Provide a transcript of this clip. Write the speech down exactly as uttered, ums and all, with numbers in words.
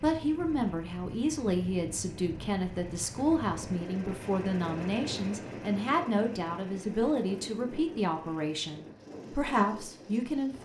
But he remembered how easily he had subdued Kenneth at the schoolhouse meeting before the nominations and had no doubt of his ability to repeat the operation. Perhaps you can inform